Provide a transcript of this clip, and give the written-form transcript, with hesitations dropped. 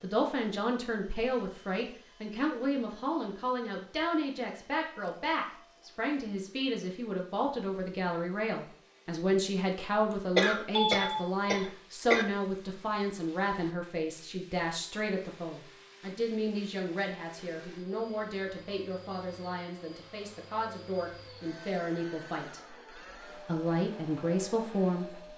The Dauphin John turned pale with fright, and Count William of Holland, calling out, "Down, Ajax! Back, girl, back!" sprang to his feet as if he would have vaulted over the gallery rail. As when she had cowed with a look Ajax the lion, so now with defiance and wrath in her face, she dashed straight at the foe. "I did mean these young red hats here, who do no more dare to bait your father's lions than to face the Cods of Dort in fair and equal fight." A light and graceful form,